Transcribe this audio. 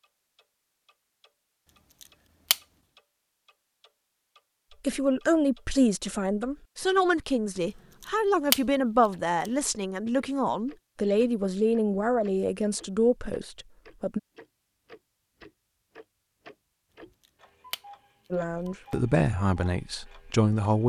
If you will only please to find them. Sir Norman Kingsley, how long have you been above there, listening and looking on? The lady was leaning warily against a doorpost, but the lounge. The bear hibernates during the whole week.